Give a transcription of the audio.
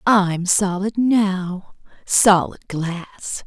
I'm solid now, solid glass.